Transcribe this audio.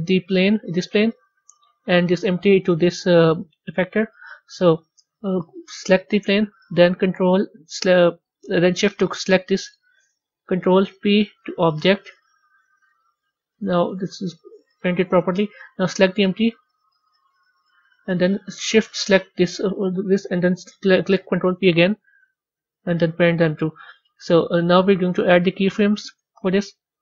the plane, this plane, and this empty to this effector. So select the plane, then control then shift to select this, control P to object. Now this is painted properly. Now select the empty, and then shift select this and then click control P again, and then paint them too. So now we're going to add the keyframes for this.